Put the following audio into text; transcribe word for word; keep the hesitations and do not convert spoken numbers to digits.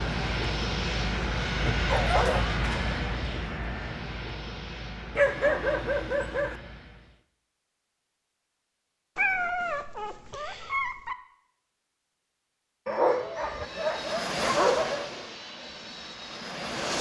(no speech)